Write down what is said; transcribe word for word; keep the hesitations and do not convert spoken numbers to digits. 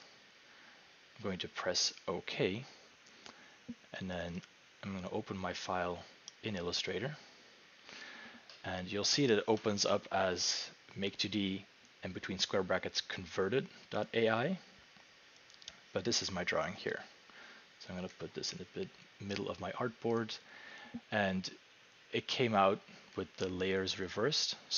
I'm going to press OK, and then I'm going to open my file in Illustrator, and you'll see that it opens up as make two D and between square brackets converted.ai, but this is my drawing here. So I'm going to put this in the middle of my artboard, and it came out with the layers reversed.